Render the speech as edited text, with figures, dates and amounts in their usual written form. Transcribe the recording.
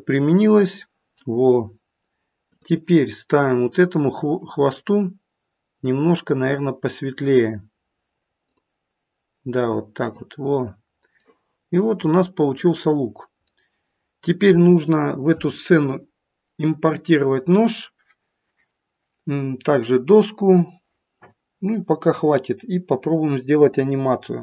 применилось. Вот. Теперь ставим вот этому хвосту немножко, наверное, посветлее. Да, вот так вот. Во. И вот у нас получился лук. Теперь нужно в эту сцену импортировать нож, также доску. Ну и пока хватит. И попробуем сделать анимацию.